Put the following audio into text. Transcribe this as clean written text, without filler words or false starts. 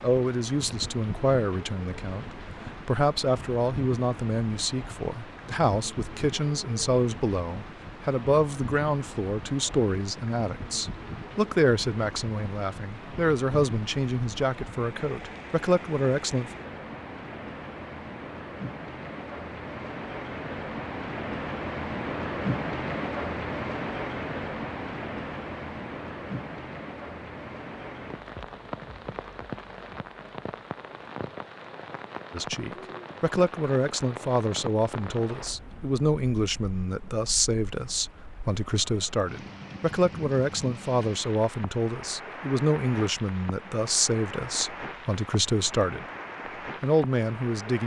"Oh, it is useless to inquire," returned the Count. "Perhaps, after all, he was not the man you seek for." The house, with kitchens and cellars below, had above the ground floor 2 stories and attics. "Look there," said Maximilian, laughing. "There is her husband changing his jacket for a coat. Recollect what our excellent..." his cheek. "Recollect what our excellent father so often told us. It was no Englishman that thus saved us." Monte Cristo started. "Recollect what our excellent father so often told us. It was no Englishman that thus saved us." Monte Cristo started. An old man who was digging